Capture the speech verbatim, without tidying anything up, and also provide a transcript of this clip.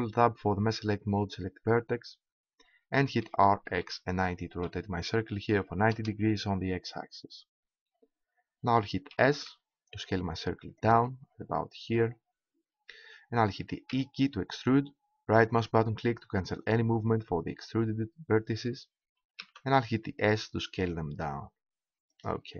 tab for the mesh select mode, select vertex and hit R, X and ninety to rotate my circle here for ninety degrees on the x-axis. Now I'll hit S to scale my circle down about here, and I'll hit the E key to extrude, right mouse button click to cancel any movement for the extruded vertices, and I'll hit the S to scale them down. Okay.